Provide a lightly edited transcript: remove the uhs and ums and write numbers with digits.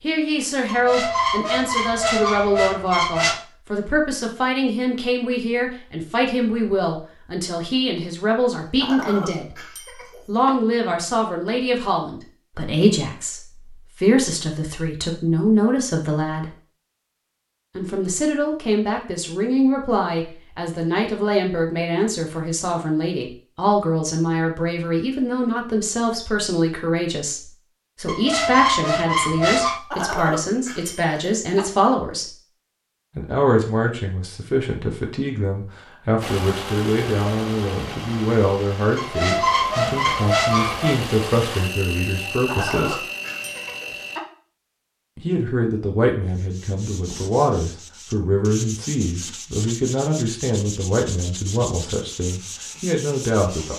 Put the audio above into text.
Hear ye, Sir Harold, and answer thus to the rebel Lord Varthol. For the purpose of fighting him came we here, and fight him we will, until he and his rebels are beaten and dead. Long live our sovereign Lady of Holland. But Ajax, fiercest of the three, took no notice of the lad. And from the citadel came back this ringing reply, as the Knight of Leonberg made answer for his sovereign lady. All girls admire bravery, even though not themselves personally courageous. So each faction had its leaders, its partisans, its badges, and its followers. An hour's marching was sufficient to fatigue them, after which they lay down on the road to bewail their hard fate and concoct new schemes to frustrate their leader's purposes. He had heard that the white man had come to look for waters, for rivers and seas, though he could not understand what the white man could want with such things. He had no doubt that the